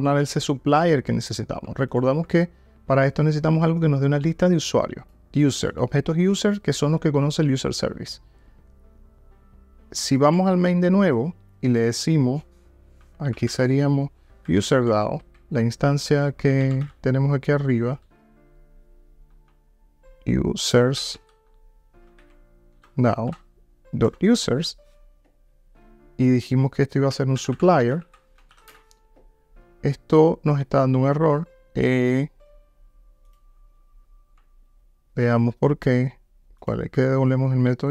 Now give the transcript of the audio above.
Una vez ese supplier que necesitamos. Recordamos que para esto necesitamos algo que nos dé una lista de usuarios. User, objetos user, que son los que conoce el user service. Si vamos al main de nuevo y le decimos, aquí seríamos user.dao, la instancia que tenemos aquí arriba, users.dao.users, y dijimos que esto iba a ser un supplier. Esto nos está dando un error. Veamos por qué. ¿Cuál es que devolvemos el método?